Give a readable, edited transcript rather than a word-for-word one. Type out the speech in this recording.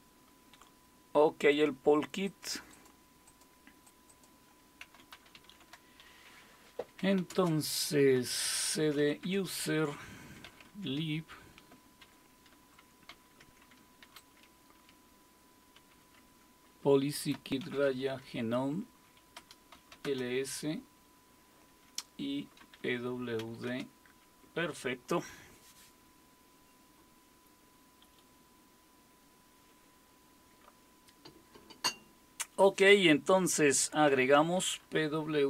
Ok, el Polkit. Entonces cd user lib policy kit raya genome ls y pwd. Perfecto. Ok, entonces agregamos pwd